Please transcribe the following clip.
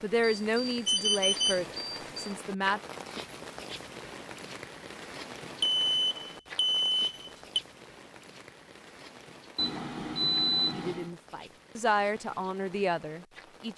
But there is no need to delay further, since the map... needed in the fight. Desire to honor the other. Each